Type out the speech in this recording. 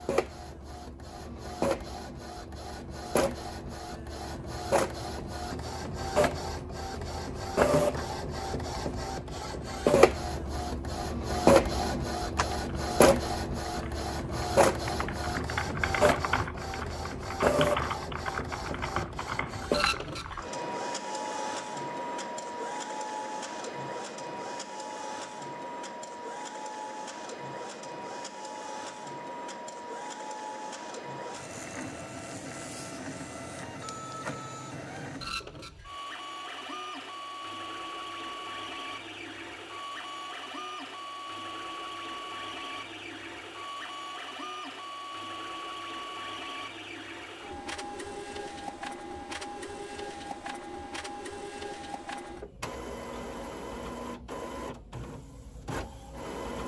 (no speech)